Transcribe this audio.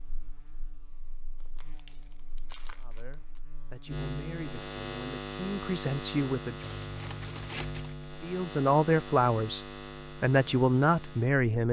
Father, that you will marry the king when the king presents you with the fields and all their flowers, and that you will not marry him